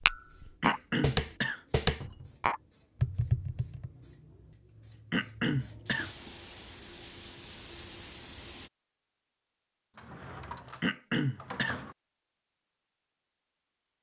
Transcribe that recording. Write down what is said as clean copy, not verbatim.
(no speech)